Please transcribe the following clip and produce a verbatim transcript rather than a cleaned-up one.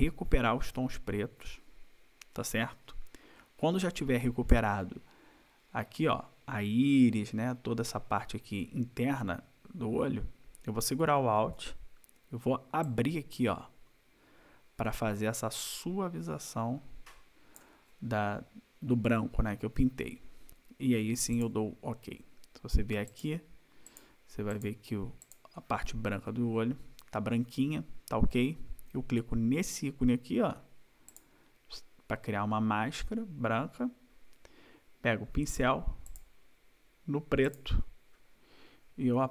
recuperar os tons pretos, tá certo? Quando já tiver recuperado aqui, ó, a íris, né, toda essa parte aqui interna do olho, eu vou segurar o Alt, eu vou abrir aqui, ó, para fazer essa suavização da, do branco, né, que eu pintei. E aí sim eu dou OK. Se você vier aqui, você vai ver que o, a parte branca do olho tá branquinha, tá OK. Eu clico nesse ícone aqui, ó, para criar uma máscara branca. Pego o pincel no preto e eu